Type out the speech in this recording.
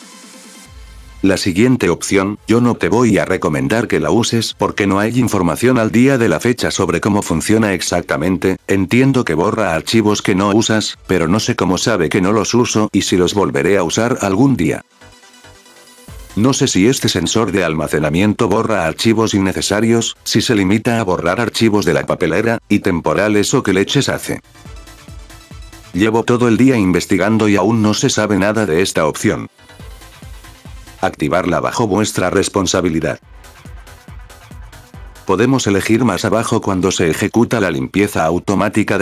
La siguiente opción, yo no te voy a recomendar que la uses porque no hay información al día de la fecha sobre cómo funciona exactamente. Entiendo que borra archivos que no usas, pero no sé cómo sabe que no los uso y si los volveré a usar algún día. No sé si este sensor de almacenamiento borra archivos innecesarios, si se limita a borrar archivos de la papelera, y temporales o qué leches hace. Llevo todo el día investigando y aún no se sabe nada de esta opción. Activarla bajo vuestra responsabilidad. Podemos elegir más abajo cuando se ejecuta la limpieza automática